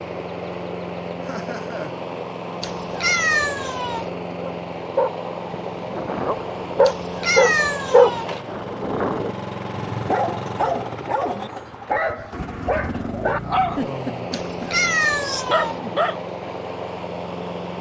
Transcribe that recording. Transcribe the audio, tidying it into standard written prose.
(no speech)